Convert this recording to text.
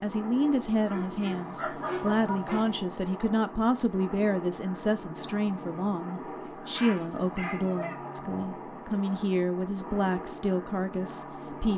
as he leaned his head on his hands, gladly conscious that he could not possibly bear this incessant strain for long. Sheila opened the door, coming here with his black steel carcass,